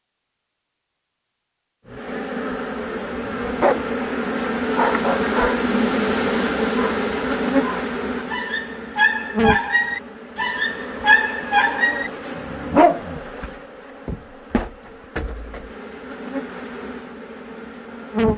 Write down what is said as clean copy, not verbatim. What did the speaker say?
(no speech)